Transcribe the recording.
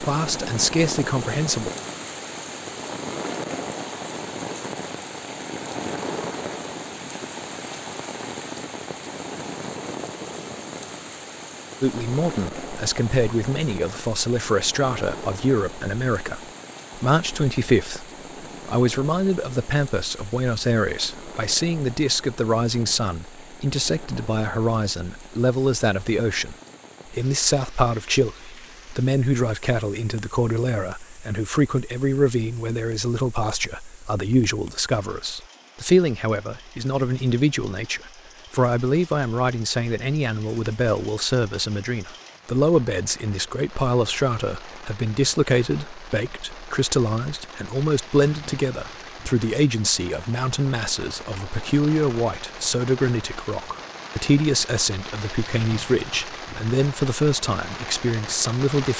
vast and scarcely comprehensible. Absolutely modern as compared with many of the fossiliferous strata of Europe and America. March 25th. I was reminded of the Pampas of Buenos Aires by seeing the disk of the rising sun intersected by a horizon level as that of the ocean. In this south part of Chile, the men who drive cattle into the Cordillera and who frequent every ravine where there is a little pasture are the usual discoverers. The feeling, however, is not of an individual nature, for I believe I am right in saying that any animal with a bell will serve as a madrina. The lower beds in this great pile of strata have been dislocated, baked, crystallized, and almost blended together through the agency of mountain masses of a peculiar white soda-granitic rock. The tedious ascent of the Pucaynes Ridge, and then for the first time experienced some little difficulty